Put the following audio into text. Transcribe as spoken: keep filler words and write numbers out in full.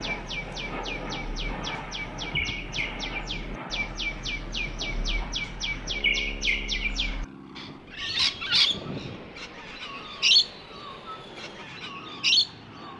(no speech)